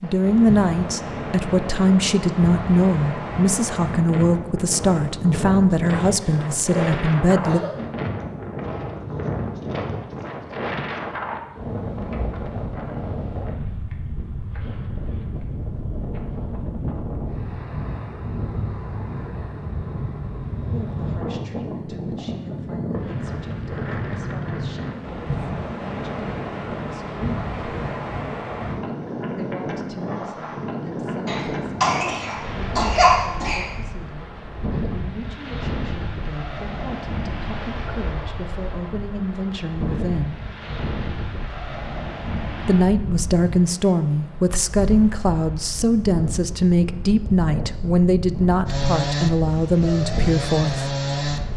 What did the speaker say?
During the night, at what time she did not know, Mrs. Hawken awoke with a start and found that her husband was sitting up in bed treatment to which she had finally been subjected, as far as she they walked to Minnesota and sat on reaching the church of the dead, they halted to pluck up courage before opening and venturing within. The night was dark and stormy, with scudding clouds so dense as to make deep night when they did not part and allow the moon to peer forth.